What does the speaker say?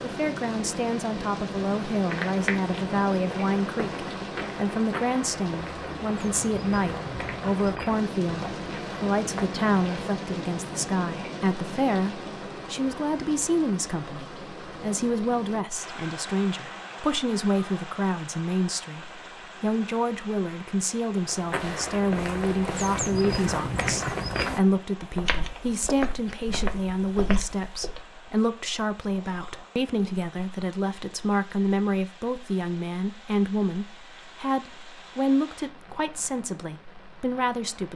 The fairground stands on top of a low hill rising out of the valley of Wine Creek, and from the grandstand, one can see at night, over a cornfield, the lights of the town reflected against the sky. At the fair, she was glad to be seen in his company, as he was well-dressed and a stranger. Pushing his way through the crowds in Main Street, young George Willard concealed himself in the stairway leading to Dr. Reedy's office, and looked at the people. He stamped impatiently on the wooden steps, and looked sharply about. The evening together that had left its mark on the memory of both the young man and woman had, when looked at quite sensibly, been rather stupid.